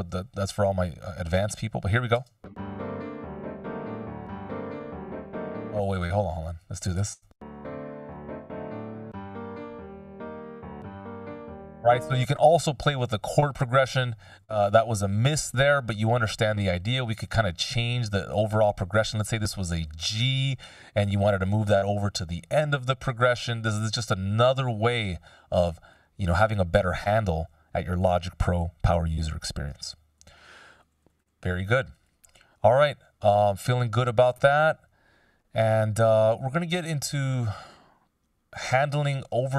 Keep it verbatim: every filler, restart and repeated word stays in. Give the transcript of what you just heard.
that, that's for all my uh, advanced people. But here we go. Oh, wait, wait, hold on, hold on. Let's do this. Right, so you can also play with the chord progression. Uh, that was a miss there, but you understand the idea. We could kind of change the overall progression. Let's say this was a G, and you wanted to move that over to the end of the progression. This is just another way of, you know, having a better handle at your Logic Pro power user experience. Very good. All right, uh, feeling good about that. And uh, we're going to get into handling over